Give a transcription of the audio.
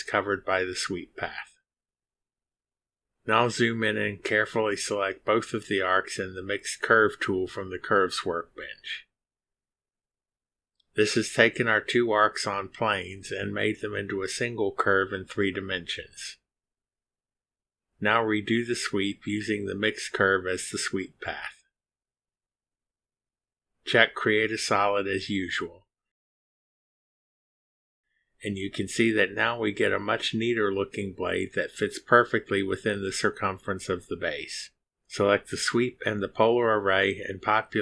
covered by the sweep path. Now zoom in and carefully select both of the arcs in the Mix Curve tool from the Curves workbench. This has taken our two arcs on planes and made them into a single curve in 3 dimensions. Now redo the sweep using the Mix Curve as the sweep path. Check Create a Solid as usual. And you can see that now we get a much neater looking blade that fits perfectly within the circumference of the base. Select the sweep and the polar array and populate